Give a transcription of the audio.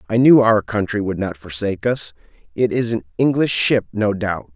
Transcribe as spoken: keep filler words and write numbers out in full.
I knew our country would not forsake us. It is an English ship, no doubt,